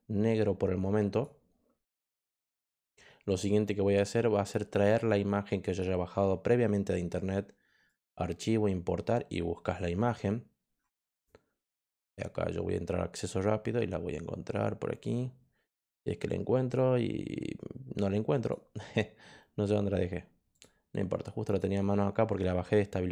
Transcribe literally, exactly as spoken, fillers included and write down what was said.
negro por el momento. Lo siguiente que voy a hacer va a ser traer la imagen que yo haya bajado previamente de internet. Archivo, importar y buscas la imagen. Y acá yo voy a entrar a acceso rápido y la voy a encontrar por aquí. Si es que la encuentro y no la encuentro. No sé dónde la dejé. No importa, justo la tenía en mano acá porque la bajé de estabilidad.